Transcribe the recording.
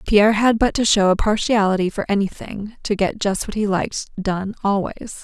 Pierre had but to show a partiality for anything to get just what he liked done always.